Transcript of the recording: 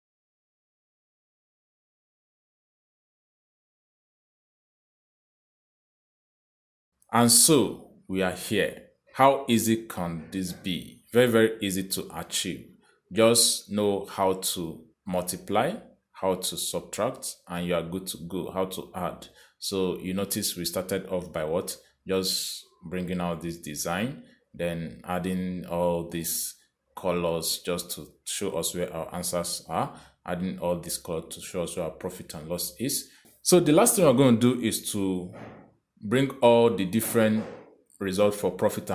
And so we are here. How easy can this be? Very, very easy to achieve. Just know how to multiply, how to subtract, and you are good to go. How to add. So you notice we started off by what? Just bringing out this design, then adding all these colors just to show us where our answers are, adding all this color to show us where our profit and loss is. So the last thing we're going to do is to bring all the different results for profit